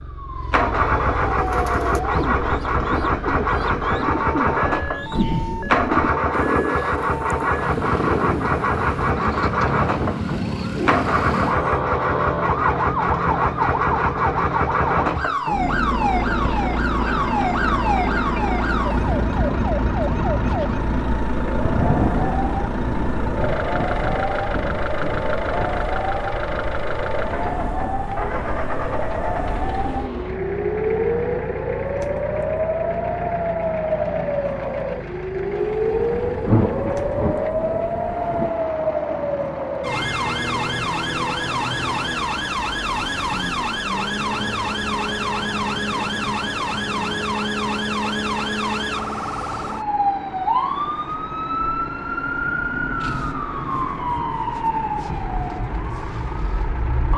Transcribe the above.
(no speech)